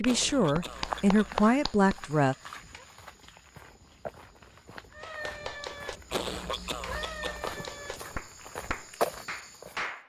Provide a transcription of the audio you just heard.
To be sure, in her quiet black dress,